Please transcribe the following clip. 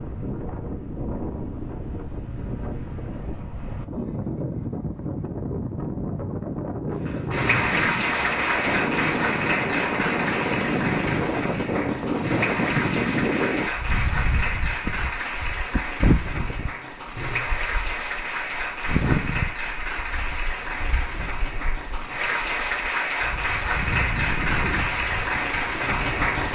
(no speech)